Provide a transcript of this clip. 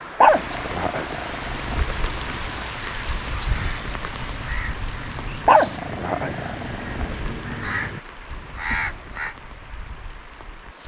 (no speech)